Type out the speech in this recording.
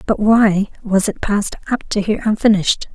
But why was it passed up to her unfinished?